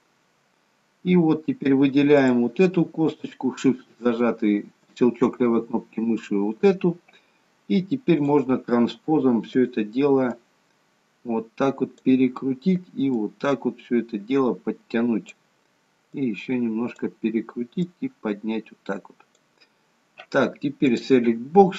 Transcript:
И вот теперь выделяем вот эту косточку, Shift зажатый, щелчок левой кнопки мыши, вот эту. И теперь можно транспозом все это дело вот так вот перекрутить и вот так вот все это дело подтянуть. И еще немножко перекрутить и поднять вот так вот. Так, теперь Select Box.